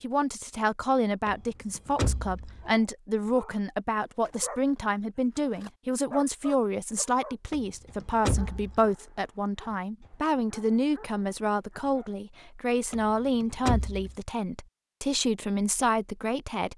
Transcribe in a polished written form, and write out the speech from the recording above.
He wanted to tell Colin about Dickens' Fox Club and the Rook and about what the Springtime had been doing. He was at once furious and slightly pleased, if a person could be both at one time. Bowing to the newcomers rather coldly, Grace and Arlene turned to leave the tent. Issued from inside the great head